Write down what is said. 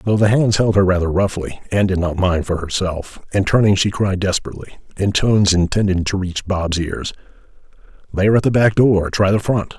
though the hands held her rather roughly. Anne did not mind for herself, and turning she cried desperately, in tones intended to reach Bob's ears, "They are at the back door. Try the front."